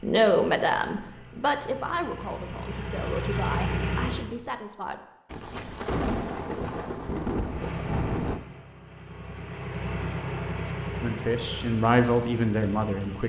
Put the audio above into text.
No, madame. But if I were called upon to sell or to buy, I should be satisfied. When fish and rivaled even their mother in quick